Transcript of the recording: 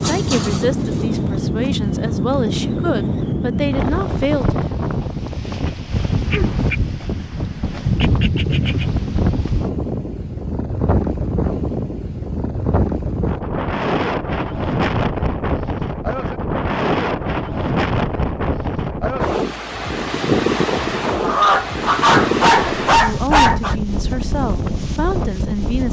Psyche resisted these persuasions as well as she could, but they did not fail to only to Venus herself. Fountains in Venus'